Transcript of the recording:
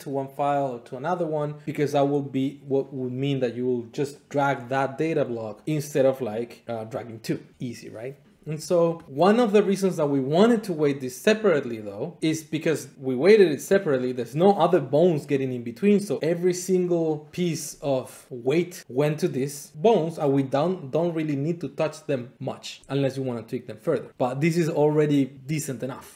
to one file or to another one, because that will be what would mean that you will just drag that data block instead of like dragging two. Easy, right? And so one of the reasons that we wanted to weight this separately though, is because we weighted it separately. There's no other bones getting in between. So every single piece of weight went to these bones, and we don't really need to touch them much unless you want to tweak them further. But this is already decent enough.